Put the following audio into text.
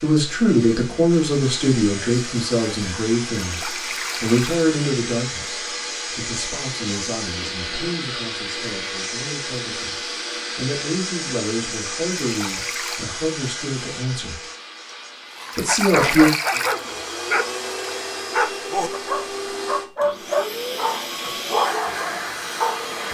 It was true that the corners of the studio draped themselves in gray films and retired into the darkness, but the spots on his eyes and pains across his head were very troublesome, and that Maisie's letters were hard to read and harder still to answer. Let's see how it feels.